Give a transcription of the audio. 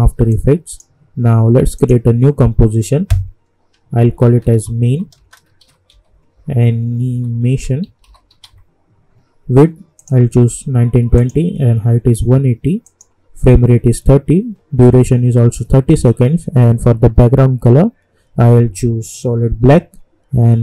After Effects. Now let's create a new composition. I'll call it as main animation. Width I'll choose 1920 and height is 180. Frame rate is 30. Duration is also 30 seconds. And for the background color, I'll choose solid black and